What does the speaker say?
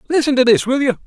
Listen to this, will you?